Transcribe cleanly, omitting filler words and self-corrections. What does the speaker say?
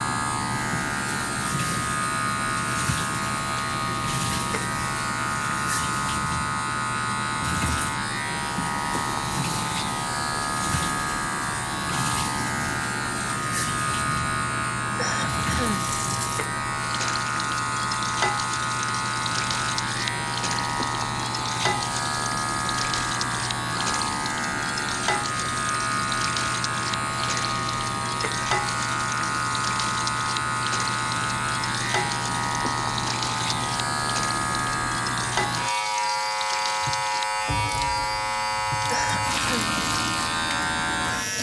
(no speech)